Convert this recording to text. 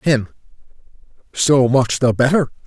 Him. So much the better,